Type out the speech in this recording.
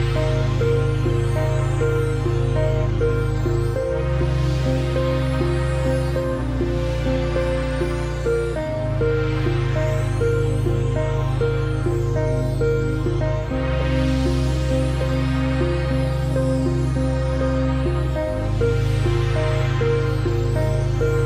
(no speech)